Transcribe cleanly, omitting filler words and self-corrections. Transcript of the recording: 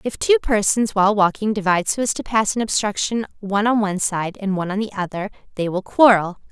If two persons while walking divide so as to pass an obstruction, one on one side and one on the other, they will quarrel.